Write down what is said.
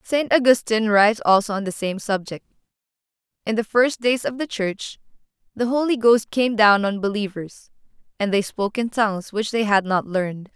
St. Augustine writes also on the same subject. In the first days of the Church, the Holy Ghost came down on believers, and they spoke in tongues which they had not learned.